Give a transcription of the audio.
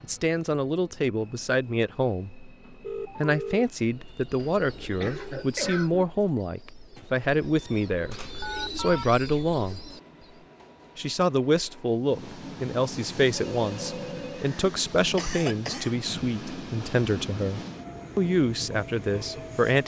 It stands on a little table beside me at home, and I fancied that the water cure would seem more homelike if I had it with me there, so I brought it along." She saw the wistful look in Elsie's face at once, and took special pains to be sweet and tender to her. No use, after this, for Aunt